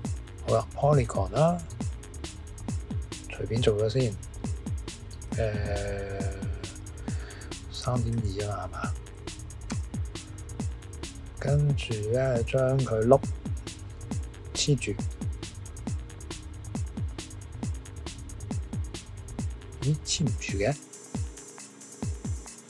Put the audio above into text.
好啦 Polygon 啦，隨便做咗先。3.2啊嘛，係嘛？跟住咧將佢碌黐住。咦？黐唔住嘅？